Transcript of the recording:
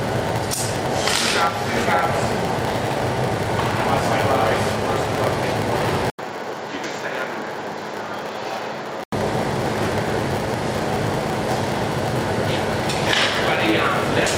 (no speech)